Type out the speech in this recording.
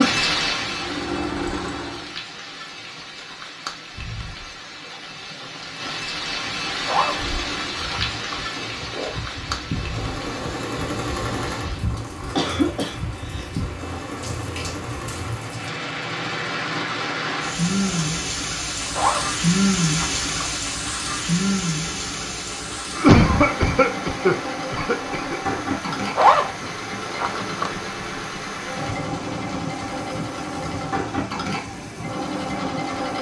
(no speech)